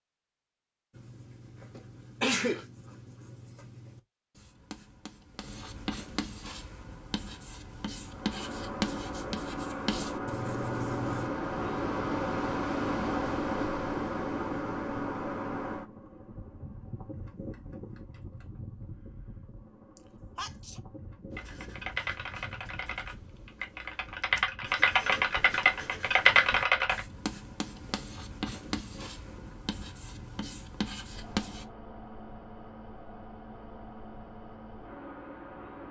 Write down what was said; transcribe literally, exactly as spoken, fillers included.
(no speech)